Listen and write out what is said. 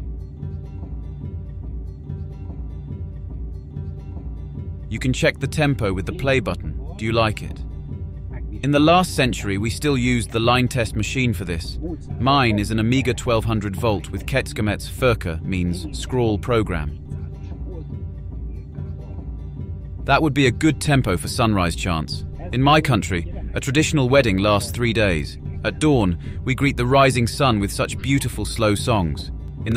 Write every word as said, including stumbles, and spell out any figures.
You can check the tempo with the play button. Do you like it? In the last century, we still used the line test machine for this. Mine is an Amiga twelve hundred volt with Ketzkamet's Furka, means scrawl program. That would be a good tempo for sunrise chants. In my country, a traditional wedding lasts three days. At dawn, we greet the rising sun with such beautiful slow songs.